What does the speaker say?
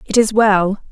It is well.